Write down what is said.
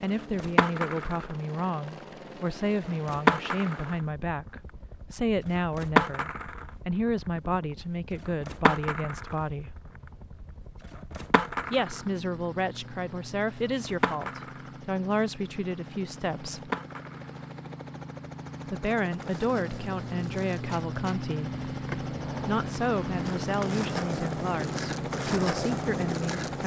And if there be any that will proffer me wrong, or say of me wrong or shame behind my back, say it now or never, and here is my body to make it good body against body." "Yes, miserable wretch," cried Morcerf, "it is your fault." Danglars retreated a few steps. The Baron adored Count Andrea Cavalcanti. Not so Mademoiselle Eugénie Danglars. "You will seek your enemy